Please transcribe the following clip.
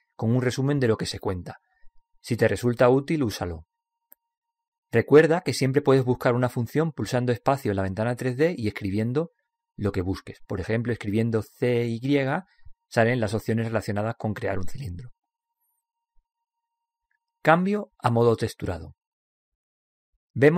con un resumen de lo que se cuenta. Si te resulta útil, úsalo. Recuerda que siempre puedes buscar una función pulsando espacio en la ventana 3D y escribiendo lo que busques. Por ejemplo, escribiendo CY salen las opciones relacionadas con crear un cilindro. Cambio a modo texturado. Vemos